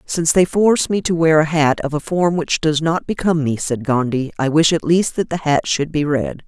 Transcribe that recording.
"Since they force me to wear a hat of a form which does not become me," said Gondy, "I wish at least that the hat should be red."